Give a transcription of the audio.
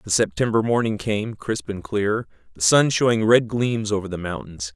The September morning came, crisp and clear, the sun showing red gleams over the mountains.